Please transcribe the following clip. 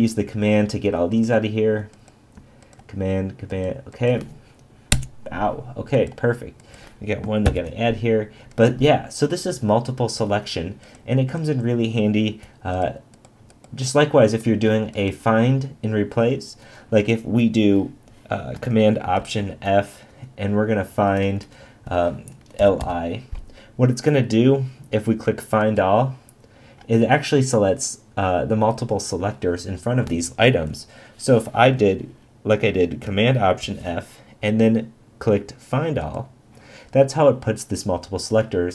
use the command to get all these out of here. Command, okay. Ow, okay, perfect. We got one that gotta add here. But yeah, so this is multiple selection, and it comes in really handy. Just likewise, if you're doing a find and replace, like if we do Command Option F, and we're gonna find LI, what it's gonna do, if we click Find All, it actually selects the multiple selectors in front of these items. So if I did, like I did, Command Option F, and then clicked Find All, that's how it puts this multiple selectors